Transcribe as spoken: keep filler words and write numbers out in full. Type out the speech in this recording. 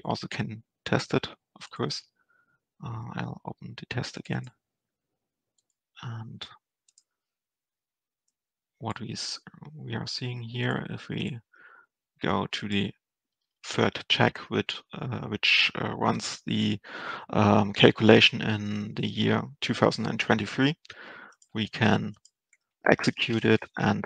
also can test it, of course. Uh, I'll open the test again. And what we, we are seeing here, if we go to the third check, which, uh, which uh, runs the um, calculation in the year two thousand twenty-three, we can execute it, and